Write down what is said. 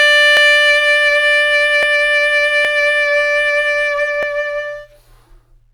(no speech)